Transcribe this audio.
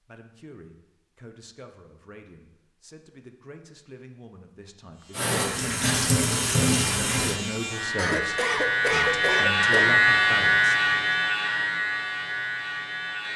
Madame Curie, co-discoverer of radium, said to be the greatest living woman of this time, with a noble service and to a lack of balance.